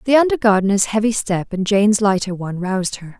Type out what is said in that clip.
The undergardener's heavy step and Jane's lighter one roused her.